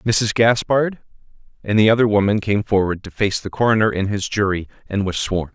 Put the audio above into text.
Mrs. Gaspard and the other woman came forward to face the coroner and his jury and was sworn.